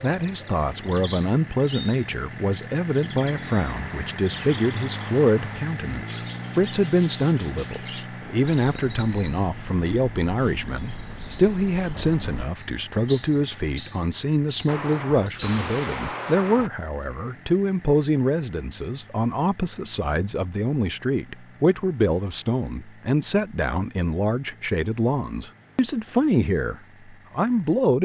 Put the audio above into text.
That his thoughts were of an unpleasant nature was evident by a frown which disfigured his florid countenance. Fritz had been stunned a little, even after tumbling off from the yelping Irishman. Still he had sense enough to struggle to his feet on seeing the smugglers rush from the building. There were, however, 2 imposing residences on opposite sides of the only street, which were built of stone and set down in large shaded lawns. "Isn't funny here. I'm blowed